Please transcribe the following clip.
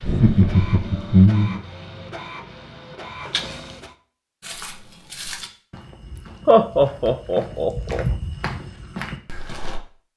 (no speech)